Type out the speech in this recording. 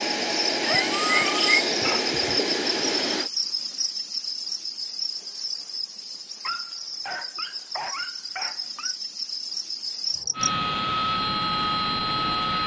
(no speech)